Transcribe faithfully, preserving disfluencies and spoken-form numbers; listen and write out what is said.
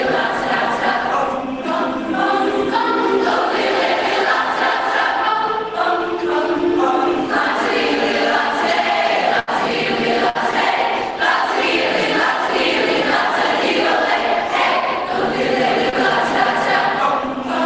(no speech)